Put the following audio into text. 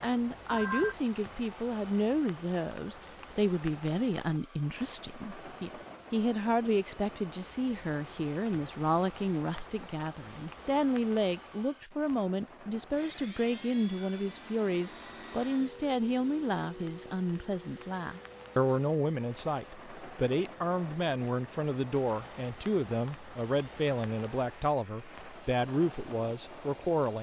And I do think if people had no reserves they would be very uninteresting." He had hardly expected to see her here in this rollicking rustic gathering. Stanley Lake looked for a moment disposed to break into one of his furies, but instead he only laughed his unpleasant laugh. There were no women in sight, but 8 armed men were in front of the door, and 2 of them, a red Phelan and a black Tolliver, bad Rufe it was, were quarreling.